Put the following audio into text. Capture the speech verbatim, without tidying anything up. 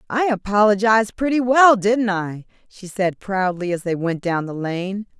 "I apologized pretty well, didn't I?" she said proudly as they went down the lane.